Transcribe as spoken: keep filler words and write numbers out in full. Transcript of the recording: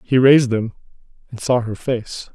He raised them and saw her face.